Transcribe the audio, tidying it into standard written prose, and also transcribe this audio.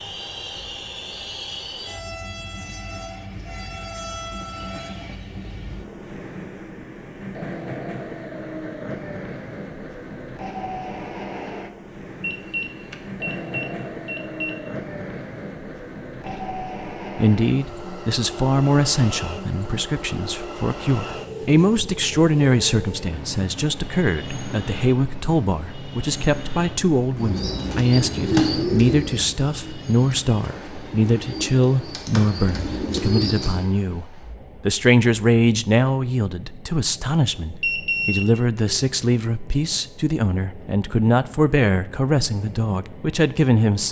Indeed, this is far more essential than prescriptions for a cure. A most extraordinary circumstance has just occurred at the Hawick Toll Bar, which is kept by two old women. I ask you, neither to stuff nor starve, neither to chill nor burn, is committed upon you. The stranger's rage now yielded to astonishment. He delivered the 6 livre piece to the owner, and could not forbear caressing the dog, which had given him